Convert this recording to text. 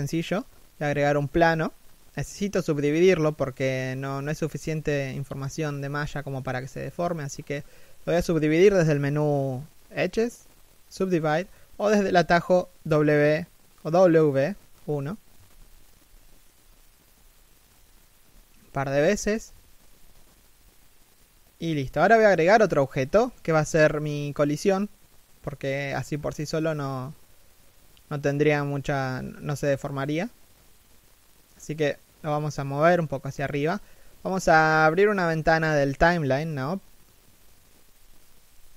sencillo de agregar un plano. Necesito subdividirlo porque no es suficiente información de malla como para que se deforme, así que lo voy a subdividir desde el menú Edges, Subdivide, o desde el atajo W o W1 un par de veces y listo. Ahora voy a agregar otro objeto que va a ser mi colisión, porque así por sí solo no tendría mucha, no se deformaría. Así que lo vamos a mover un poco hacia arriba. Vamos a abrir una ventana del timeline, ¿no?